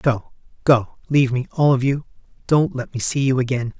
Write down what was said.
Go, go, leave me, all of you. Don't let me see you again.